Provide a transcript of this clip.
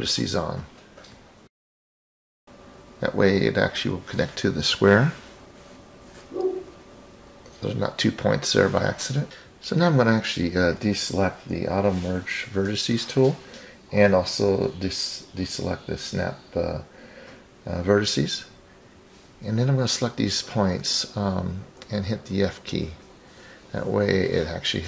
vertices on. That way it actually will connect to the square. There's not 2 points there by accident. So now I'm going to actually deselect the Auto Merge Vertices tool and also deselect the Snap Vertices. And then I'm going to select these points and hit the F key. That way it actually